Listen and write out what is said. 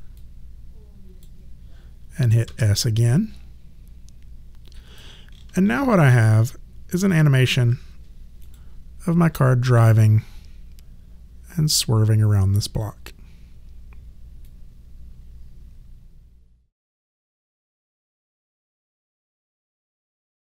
and hit S again. And now what I have is an animation of my car driving and swerving around this block.